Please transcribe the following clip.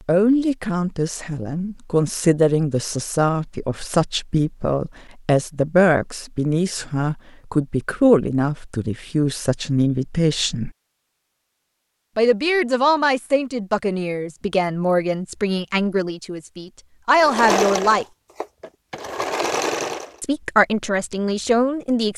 Only Countess Helen, considering the society of such people as the Burkes beneath her, could be cruel enough to refuse such an invitation. "By the beards of all my sainted buccaneers," began Morgan, springing angrily to his feet, "I'll have your life." Speak are interestingly shown in the